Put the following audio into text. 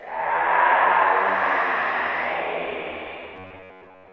(no speech)